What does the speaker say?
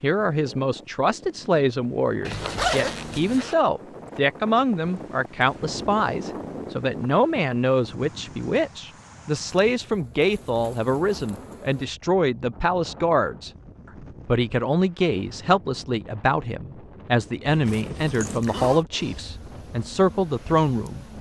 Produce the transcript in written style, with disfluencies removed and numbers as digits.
Here are his most trusted slaves and warriors. Yet, even so, thick among them are countless spies, so that no man knows which be which. The slaves from Gaethal have arisen and destroyed the palace guards. But he could only gaze helplessly about him as the enemy entered from the Hall of Chiefs and circled the throne room.